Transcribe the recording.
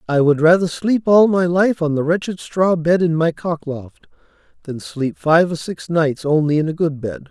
I would rather sleep all my life on the wretched straw bed in my cockloft than sleep 5 or 6 nights only in a good bed.